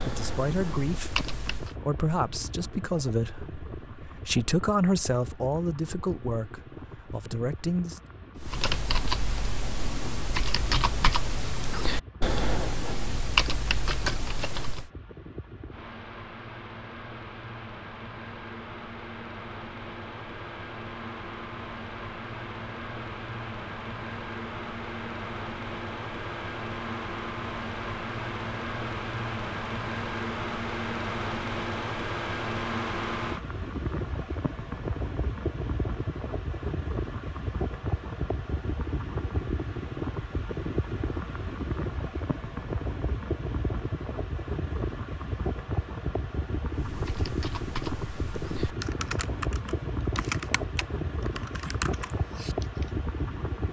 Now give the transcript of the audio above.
But despite her grief, or perhaps just because of it, she took on herself all the difficult work of directing